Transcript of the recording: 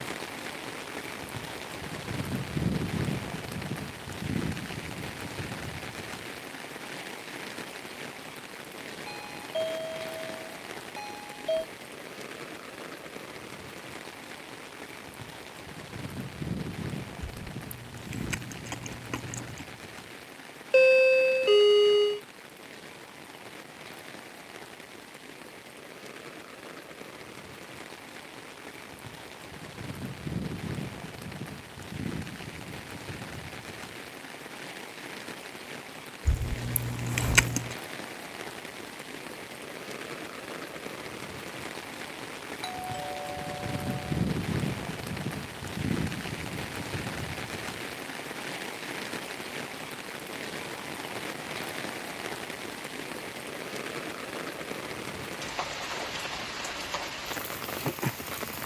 (no speech)